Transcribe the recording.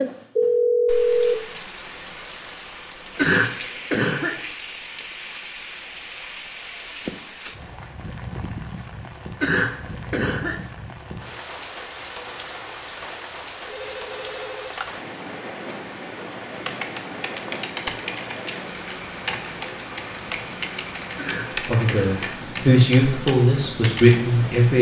Of the whose youthfulness was written every